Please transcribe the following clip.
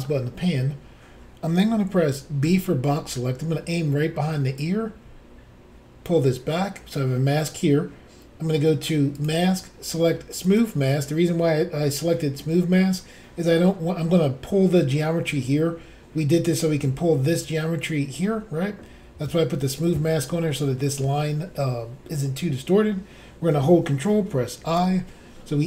button to pan. I'm then going to press B for box select. I'm going to aim right behind the ear. Pull this back, so I have a mask here. I'm going to go to mask, select smooth mask. The reason why I selected smooth mask is I'm going to pull the geometry here. We did this so we can pull this geometry here, right? That's why I put the smooth mask on there so that this line isn't too distorted. We're going to hold Control, press I.